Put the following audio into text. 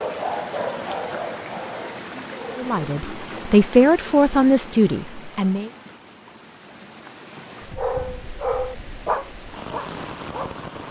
Delighted, they fared forth on this duty, and made